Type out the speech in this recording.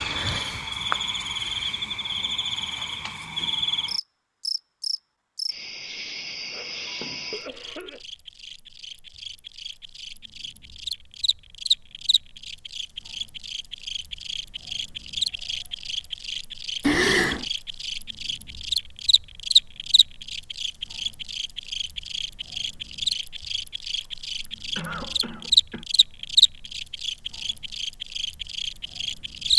(no speech)